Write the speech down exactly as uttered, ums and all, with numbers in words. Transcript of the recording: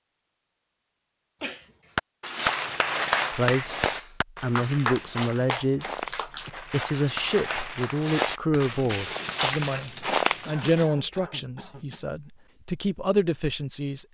place, and the hymn books on the ledges. It is a ship with all its crew aboard. Of the money and general instructions, he said, to keep other deficiencies